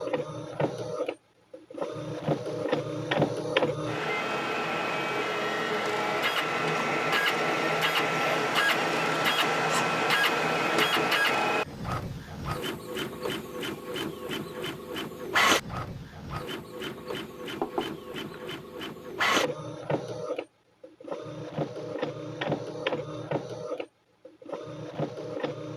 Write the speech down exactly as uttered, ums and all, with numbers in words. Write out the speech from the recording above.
(no speech)